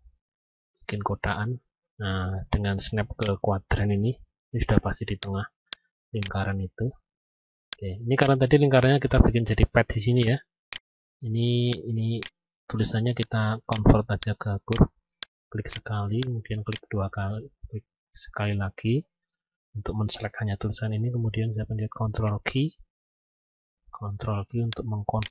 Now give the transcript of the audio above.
bikin kotaan. Nah, dengan snap ke kuadran ini sudah pasti di tengah lingkaran itu. Oke, ini karena tadi lingkarannya kita bikin jadi pad di sini ya. Ini tulisannya kita convert aja ke curve. Klik sekali, kemudian klik 2 kali, klik sekali lagi untuk menselect hanya tulisan ini. Kemudian saya pencet Ctrl key untuk mengkonvert